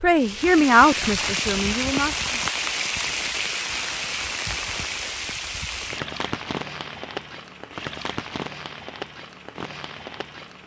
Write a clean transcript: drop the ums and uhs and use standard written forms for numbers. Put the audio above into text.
Pray, hear me out, Mr. Sherman. You will not...